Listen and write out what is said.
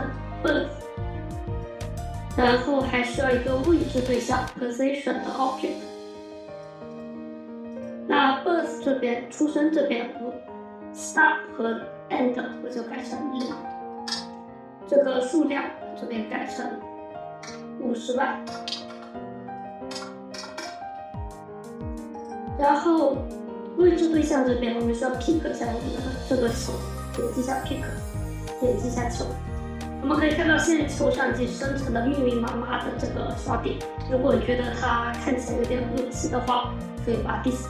本，然后还需要一个位置对象 position 的 object。那 birth 这边出生这边start 和 end 我就改成1，这个数量这边改成50万。然后位置对象这边我们需要 pick 一下我们的这个球，点击一下 pick， 点击一下球。我们可以看到现在球上已经生成了密密麻麻的这个刷点。如果觉得它看起来有点恶心的话，可以把 display